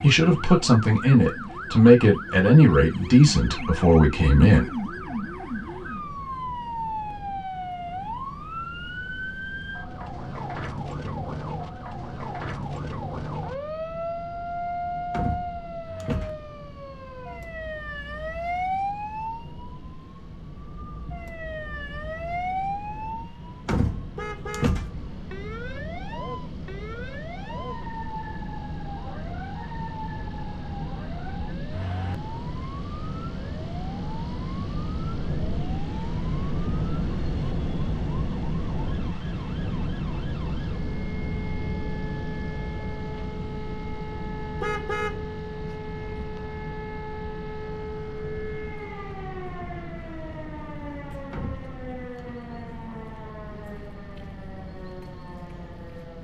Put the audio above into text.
He should have put something in it to make it, at any rate, decent before we came in.